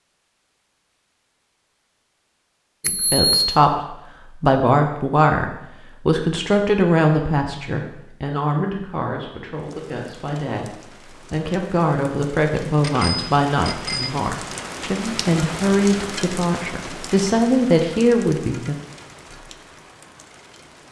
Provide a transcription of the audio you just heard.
Fence topped by barbed wire was constructed around the pasture, and armored cars patrolled the fence by day and kept guard over the pregnant bovines by night and march and hurried departure, deciding that here would be